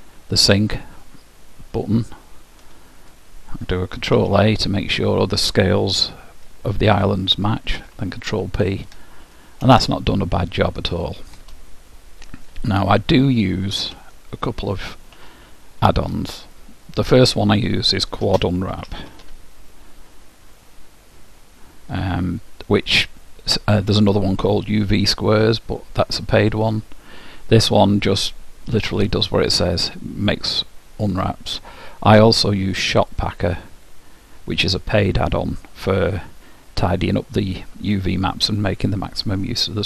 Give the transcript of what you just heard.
the sync button. I'll do a Control A to make sure all the scales of the islands match, then Control P, and that's not done a bad job at all. Now I do use a couple of add-ons. The first one I use is Quad Unwrap, which there's another one called UV Squares, but that's a paid one. This one just literally does what it says, it makes unwraps. I also use Shot Packer, which is a paid add-on for tidying up the UV maps and making the maximum use of the